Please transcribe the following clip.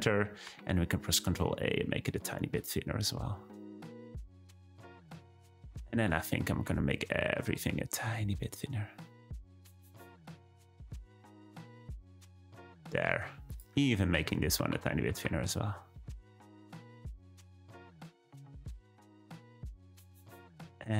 and we can press Ctrl A and make it a tiny bit thinner as well. And then I think I'm gonna make everything a tiny bit thinner. There, even making this one a tiny bit thinner as well.